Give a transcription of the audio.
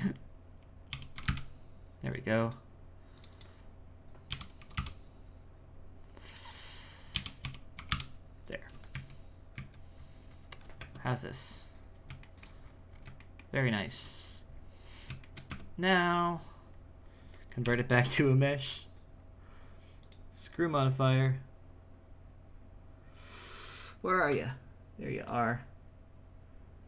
There we go. There. How's this? Very nice. Now, convert it back to a mesh. Screw modifier. Where are you? There you are.